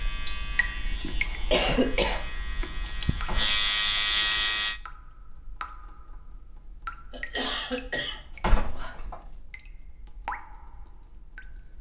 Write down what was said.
(no speech)